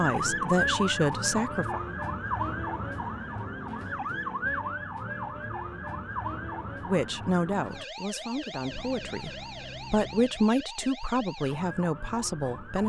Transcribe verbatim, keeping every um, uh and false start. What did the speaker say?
that she should sacrifice. Which, no doubt, was founded on poetry, but which might too probably have no possible benefit.